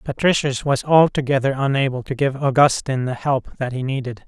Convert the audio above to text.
Patricius was altogether unable to give Augustine the help that he needed.